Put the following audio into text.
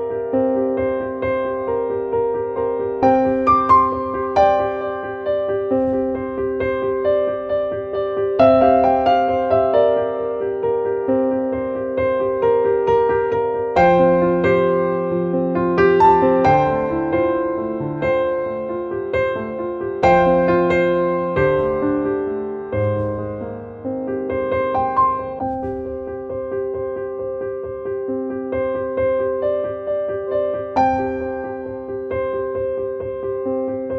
(no speech)